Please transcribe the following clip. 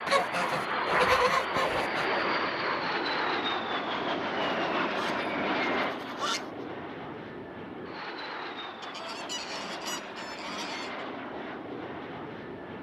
(no speech)